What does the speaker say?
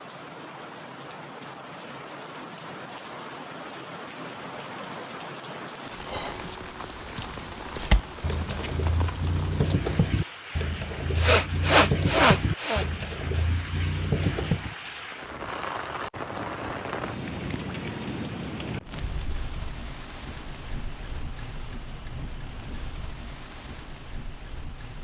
(no speech)